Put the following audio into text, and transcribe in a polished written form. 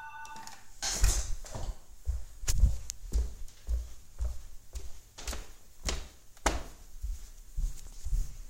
(no speech)